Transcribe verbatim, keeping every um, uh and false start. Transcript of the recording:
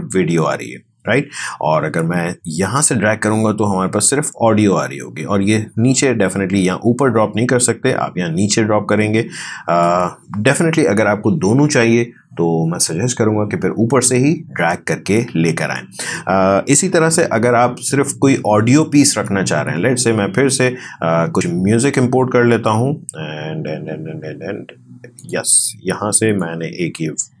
Video आ रही है, right. और अगर मैं यहाँ से ड्रैग करूँगा तो हमारे पास सिर्फ ऑडियो आ रही होगी, और ये नीचे डेफिनेटली यहाँ ऊपर ड्रॉप नहीं कर सकते, आप यहाँ नीचे ड्रॉप करेंगे। डेफिनेटली अगर आपको दोनों चाहिए तो मैं सजेस्ट करूंगा कि फिर ऊपर से ही ड्रैग करके लेकर आएँ। इसी तरह से अगर आप सिर्फ कोई ऑडियो पीस रखना चाह रहे हैं, लेट्स से मैं फिर से आ, कुछ म्यूज़िक इंपोर्ट कर लेता हूँ and and and and and yes, यहाँ से मैंने एक ये